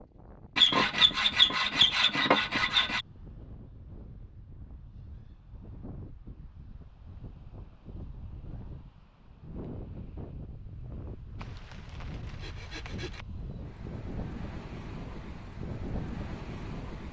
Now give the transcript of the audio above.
(no speech)